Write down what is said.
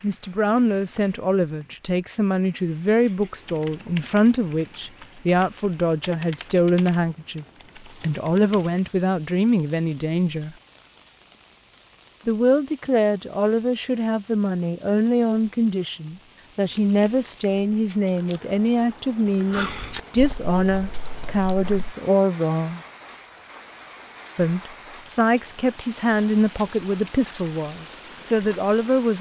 Mr. Brownlow sent Oliver to take some money to the very bookstall in front of which the Artful Dodger had stolen the handkerchief, and Oliver went without dreaming of any danger. The will declared Oliver should have the money only on condition that he never stain his name with any act of meanness, dishonor, cowardice, or wrong. But Sikes kept his hand in the pocket where the pistol was, so that Oliver was